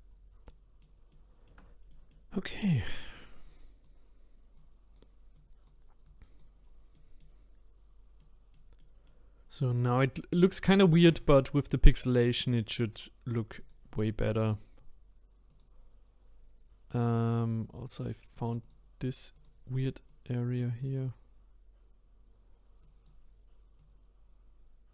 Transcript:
Okay. So now it looks kind of weird, but with the pixelation it should look way better. Also I found this weird area here.